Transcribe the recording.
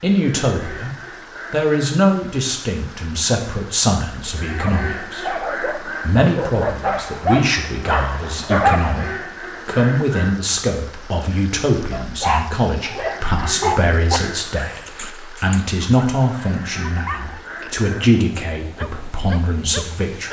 In Utopia, there is no distinct and separate science of economics. Many problems that we should regard as economic come within the scope of utopian psychology. Past buries its dead, and it is not our function now to adjudicate the preponderance of victory.